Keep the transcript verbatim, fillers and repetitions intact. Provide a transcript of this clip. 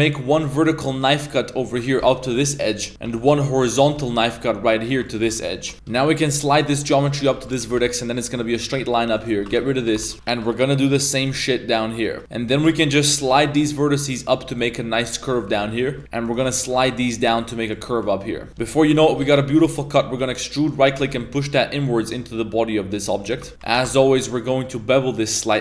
Make one vertical knife cut over here up to this edge and one horizontal knife cut right here to this edge. Now we can slide this geometry up to this vertex and then it's going to be a straight line up here. Get rid of this and we're going to do the same shit down here. And then we can just slide these vertices up to make a nice curve down here, and we're going to slide these down to make a curve up here. Before you know it, we got a beautiful cut. We're going to extrude, right click and push that inwards into the body of this object. As always, we're going to bevel this slightly